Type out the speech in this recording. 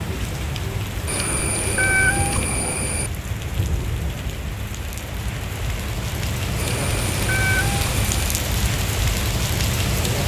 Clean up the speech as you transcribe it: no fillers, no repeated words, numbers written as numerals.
(no speech)